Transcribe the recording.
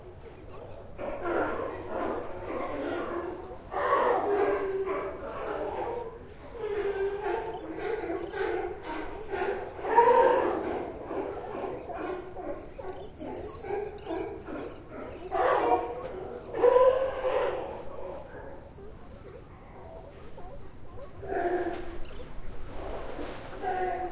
(no speech)